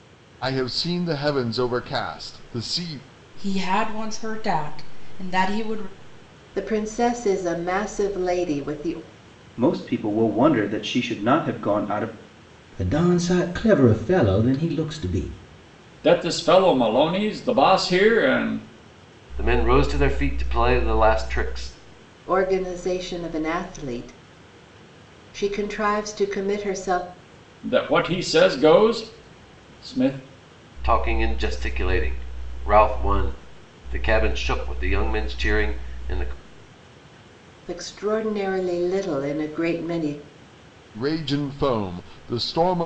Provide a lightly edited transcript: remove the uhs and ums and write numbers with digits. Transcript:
I have seen the heavens overcast, the sea. He had once heard that, and that he would... The princess is a massive lady with the... Most people will wonder that she should not have gone out of... A darn sight cleverer fellow than he looks to be. That this fellow Maloney's the boss here, and... The men rose to their feet to play the last tricks. Organization of an athlete. She contrives to commit herself... That what he says goes? Smith? Talking and gesticulating. Ralph won. The cabin shook with the young men's cheering and the... Extraordinarily little in a great many... Rage and foam, the storm...